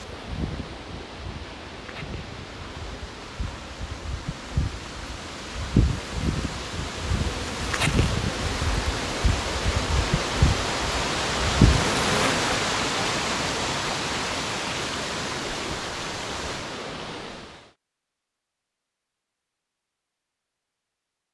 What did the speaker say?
(no speech)